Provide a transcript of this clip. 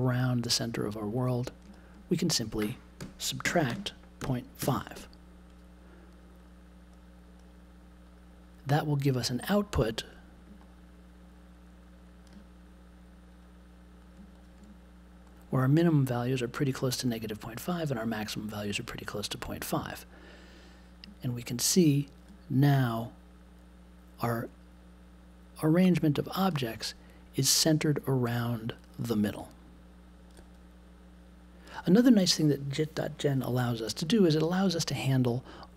around the center of our world, we can simply subtract 0.5. That will give us an output where our minimum values are pretty close to -0.5 and our maximum values are pretty close to 0.5. And we can see now our arrangement of objects is centered around the middle. Another nice thing that JIT.gen allows us to do is it allows us to handle